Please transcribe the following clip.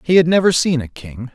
He had never seen a king,